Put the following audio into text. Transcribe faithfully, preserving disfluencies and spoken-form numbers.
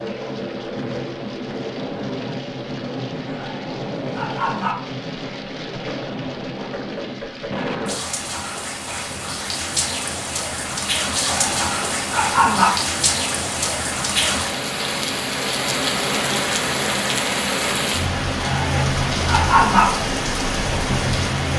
(no speech)